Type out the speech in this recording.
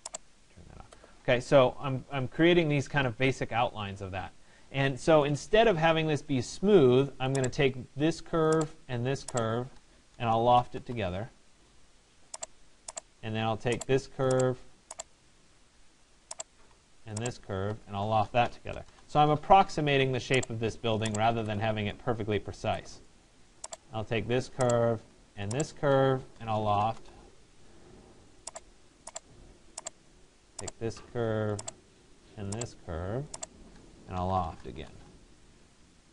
Turn that off. Okay, so I'm creating these kind of basic outlines of that. And so instead of having this be smooth, I'm going to take this curve, and I'll loft it together. And then I'll take this curve, and I'll loft that together. So I'm approximating the shape of this building rather than having it perfectly precise. I'll take this curve, and I'll loft. Take this curve, and I'll loft again.